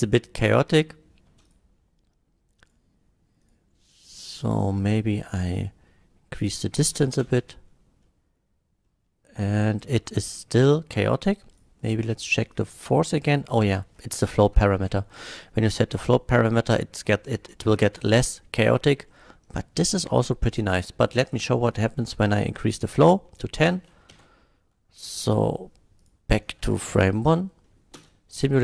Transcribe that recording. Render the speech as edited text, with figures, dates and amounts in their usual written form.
It's a bit chaotic. So maybe I increase the distance a bit. And it is still chaotic. Maybe let's check the force again. Oh yeah, it's the flow parameter. When you set the flow parameter, it will get less chaotic. But this is also pretty nice. But let me show what happens when I increase the flow to 10. So back to frame 1. Simulate